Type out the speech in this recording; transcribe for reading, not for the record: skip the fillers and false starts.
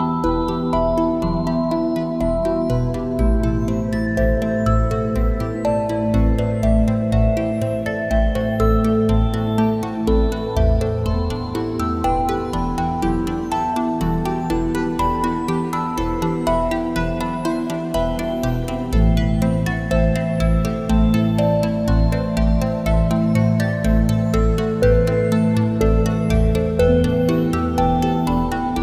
(no speech)